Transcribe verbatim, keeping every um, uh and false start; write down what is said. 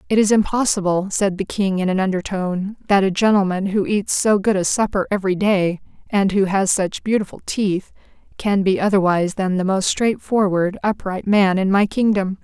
"It is impossible," said the king in an undertone, "that a gentleman who eats so good a supper every day, and who has such beautiful teeth, can be otherwise than the most straightforward, upright man in my kingdom.